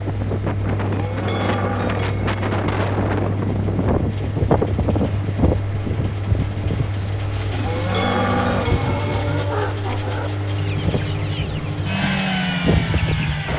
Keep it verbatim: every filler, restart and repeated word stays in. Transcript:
(no speech)